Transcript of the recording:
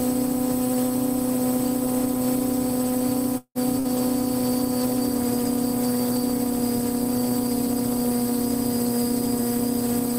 (no speech)